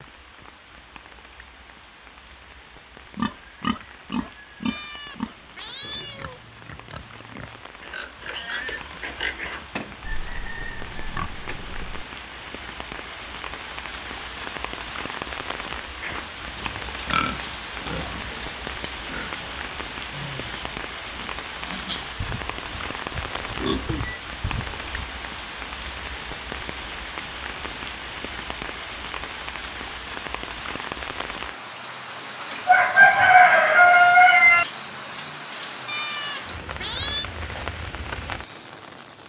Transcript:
(no speech)